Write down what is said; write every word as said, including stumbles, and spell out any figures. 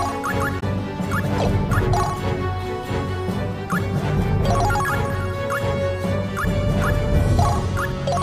(no speech)